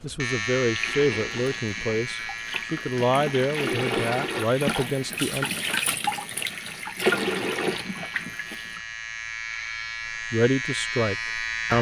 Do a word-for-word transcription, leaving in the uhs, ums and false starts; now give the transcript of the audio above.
This was a very favorite lurking place. She could lie there with her back right up against the un ready to strike.